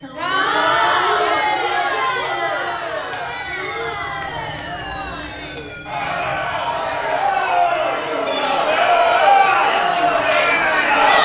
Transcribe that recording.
(no speech)